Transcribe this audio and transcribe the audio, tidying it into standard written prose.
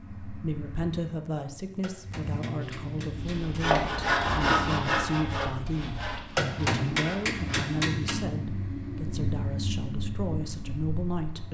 Ní repentadh a bheith sickness without ort comhaltha fuaime rinneadh ina sheoladh suíomh dá dhaoine, which in Gael apparently said, gets their daras shall destroy such a noble knight